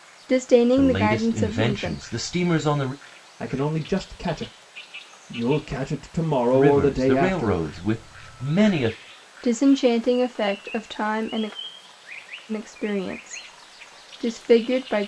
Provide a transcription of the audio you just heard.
disdaining the guidance of reason. The steamers on the... I can only just catch it. You'll catch it tomorrow or the day after. The railroads with many a... disenchanting effect of time and experience, disfigured by